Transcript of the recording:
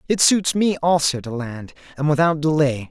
It suits me also to land, and without delay,